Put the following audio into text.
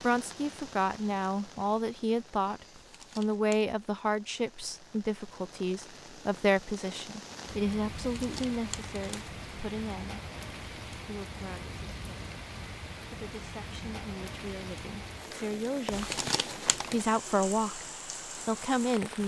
Vronsky forgot now all that he had thought on the way of the hardships and difficulties of their position. It is absolutely necessary to put an end to a paralysis, to the deception in which we are living. Seryozha, he's out for a walk. They'll come in from